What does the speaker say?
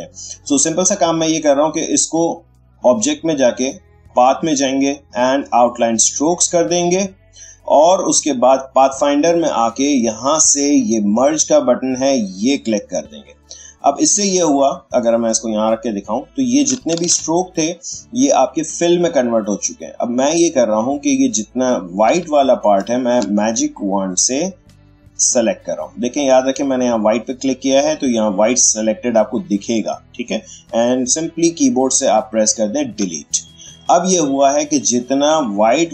So simple सा काम मैं ये कर रहा हूँ कि इसको ऑब्जेक्ट में जाके पाथ में जाएंगे एंड आउटलाइन स्ट्रोक्स कर देंगे और उसके बाद पाथफाइंडर में आके यहां से ये मर्ज का बटन है ये क्लिक कर देंगे। अब इससे ये हुआ, अगर मैं इसको यहां रख के दिखाऊं तो ये जितने भी स्ट्रोक थे ये आपके फिल में कन्वर्ट हो चुके हैं। अब मैं ये कर रहा हूं कि ये जितना व्हाइट वाला पार्ट है मैं मैजिक वॉन्ड से सेलेक्ट कर रहा हूं। देखें, याद रखें मैंने यहाँ व्हाइट पे क्लिक किया है तो यहाँ व्हाइट सेलेक्टेड आपको दिखेगा, ठीक है। एंड सिंपली कीबोर्ड से आप प्रेस कर दें डिलीट। अब ये हुआ है कि जितना व्हाइट